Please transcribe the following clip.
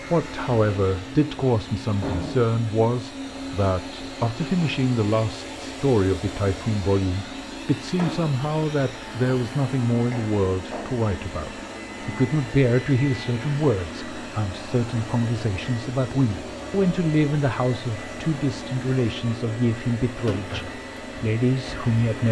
What, however, did cause me some concern was that, after finishing the last story of the Typhoon volume, it seemed somehow that there was nothing more in the world to write about. I could not bear to hear certain words and certain conversations about women. I went to live in the house of two distant relations of Yefim Petrovich, ladies whom he had never